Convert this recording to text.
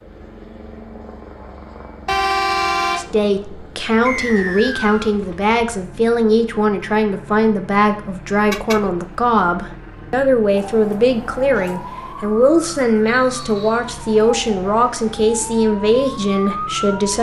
Day counting and recounting the bags and filling each one and trying to find the bag of dried corn on the cob. The other way through the big clearing, and we'll send Mouse to watch the ocean rocks in case the invasion should decide